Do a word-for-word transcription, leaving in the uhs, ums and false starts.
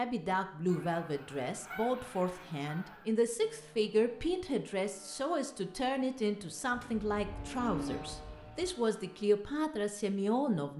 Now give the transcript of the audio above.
Heavy dark blue velvet dress bought fourth hand in the sixth figure pinned her dress so as to turn it into something like trousers. This was the Cleopatra Semyonovna